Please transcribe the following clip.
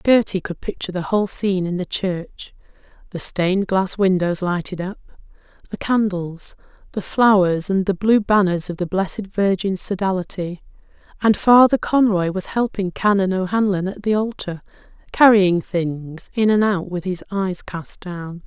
Gertie could picture the whole scene in the church, the stained glass windows lighted up, the candles, the flowers and the blue banners of the Blessed Virgin's sodality, and Father Conroy was helping Canon O'Hanlon at the altar, carrying things in and out with his eyes cast down.